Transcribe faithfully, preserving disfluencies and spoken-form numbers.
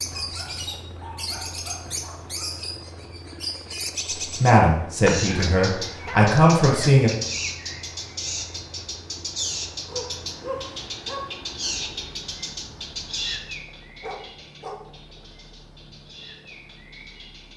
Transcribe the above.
"Madam," said he to her, "I come from seeing a..."